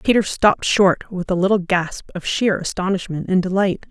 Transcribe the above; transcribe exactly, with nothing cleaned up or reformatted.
Peter stopped short with a little gasp of sheer astonishment and delight.